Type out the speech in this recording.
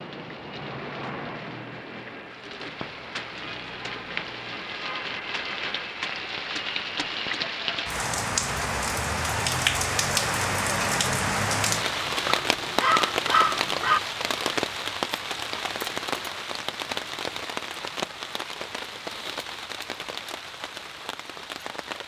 (no speech)